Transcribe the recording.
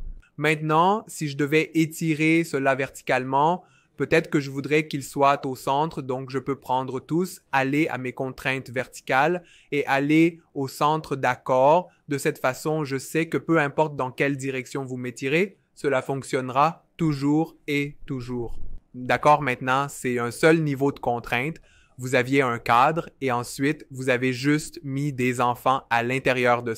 Maintenant, si je devais étirer cela verticalement, peut-être que je voudrais qu'ils soient au centre, donc je peux prendre tous, aller à mes contraintes verticales et aller au centre d'accord. De cette façon, je sais que peu importe dans quelle direction vous m'étirez, cela fonctionnera toujours et toujours. D'accord, maintenant, c'est un seul niveau de contrainte. Vous aviez un cadre et ensuite, vous avez juste mis des enfants à l'intérieur de